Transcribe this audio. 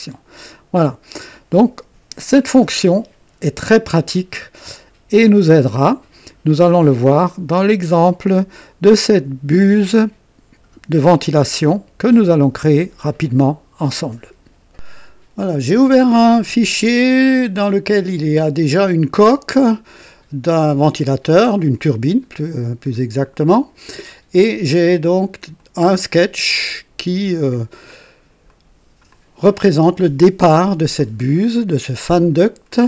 Voilà. Donc, cette fonction est très pratique et nous aidera. Nous allons le voir dans l'exemple de cette buse de ventilation que nous allons créer rapidement ensemble. Voilà, j'ai ouvert un fichier dans lequel il y a déjà une coque d'un ventilateur, d'une turbine plus exactement, et j'ai donc un sketch qui représente le départ de cette buse, de ce fan duct,